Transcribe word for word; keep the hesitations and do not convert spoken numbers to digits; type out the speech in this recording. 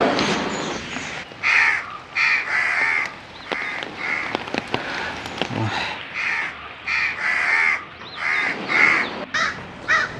(no speech)